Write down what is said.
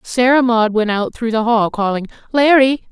Sarah Maud went out through the hall calling, "Larry!"